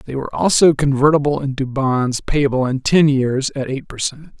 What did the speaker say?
They were also convertible into bonds payable in 10 years at 8%.